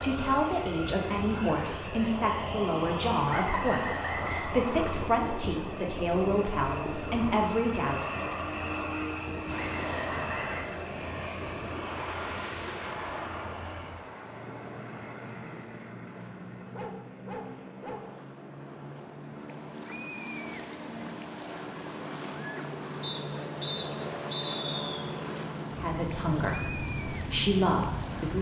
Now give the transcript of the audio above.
To tell the age of any horse, inspect the lower jaw, of course. The 6 front teeth the tail will tell, and every doubt. Has its hunger. Sheila is